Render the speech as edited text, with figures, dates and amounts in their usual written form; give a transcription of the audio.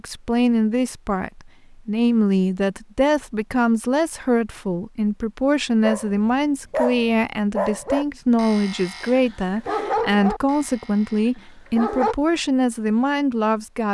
explain in this part, namely that death becomes less hurtful in proportion as the mind's clear and distinct knowledge is greater, and consequently in proportion as the mind loves God